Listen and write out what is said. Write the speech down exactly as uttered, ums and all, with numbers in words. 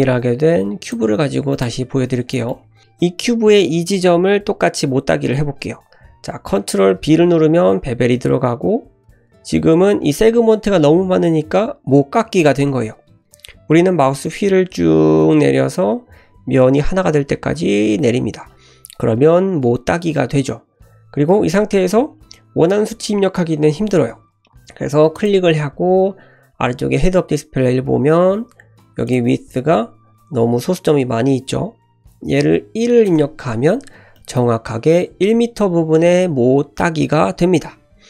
하게 된 큐브를 가지고 다시 보여드릴게요. 이 큐브의 이 지점을 똑같이 못따기를 해볼게요. 자, 컨트롤 B를 누르면 베벨이 들어가고 지금은 이 세그먼트가 너무 많으니까 못 깎기가 된 거예요. 우리는 마우스 휠을 쭉 내려서 면이 하나가 될 때까지 내립니다. 그러면 못 따기가 되죠. 그리고 이 상태에서 원하는 수치 입력하기는 힘들어요. 그래서 클릭을 하고 아래쪽에 헤드업 디스플레이를 보면 여기 위드가 너무 소수점이 많이 있죠. 얘를 일을 입력하면 정확하게 일 미터 부분에 못 따기가 됩니다.